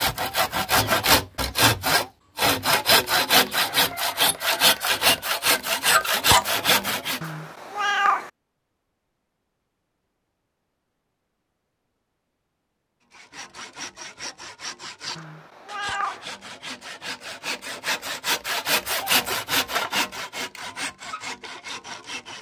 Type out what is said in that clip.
(no speech)